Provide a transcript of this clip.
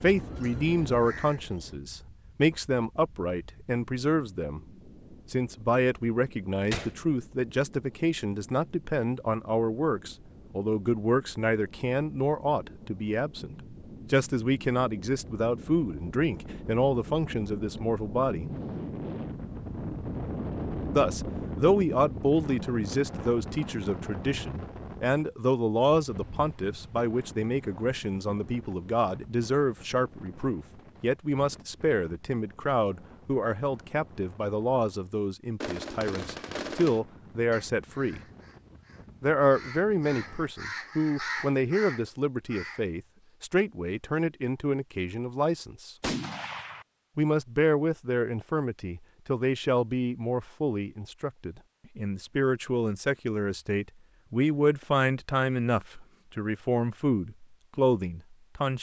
Faith redeems our consciences, makes them upright, and preserves them, since by it we recognize the truth that justification does not depend on our works, although good works neither can nor ought to be absent. Just as we cannot exist without food and drink and all the functions of this mortal body. Thus, though we ought boldly to resist those teachers of tradition, and though the laws of the pontiffs by which they make aggressions on the people of God deserve sharp reproof, yet we must spare the timid crowd who are held captive by the laws of those impious tyrants till they are set free. There are very many persons who, when they hear of this liberty of faith, straightway turn it into an occasion of license. We must bear with their infirmity till they shall be more fully instructed. In the spiritual and secular estate, we would find time enough to reform food, clothing, tonsure,